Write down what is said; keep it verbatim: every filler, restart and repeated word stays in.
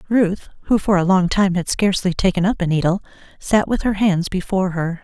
Ruth, who for a long time had scarcely taken up a needle, sat with her hands before her.